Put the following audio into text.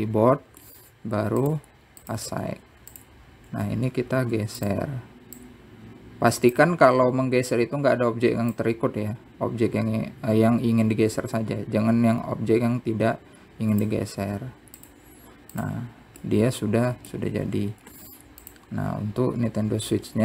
keyboard, baru assign. Nah, ini kita geser. Pastikan kalau menggeser itu nggak ada objek yang terikut ya, objek yang ingin digeser saja, jangan yang objek yang tidak ingin digeser. Nah, dia sudah jadi. Nah, untuk Nintendo Switch-nya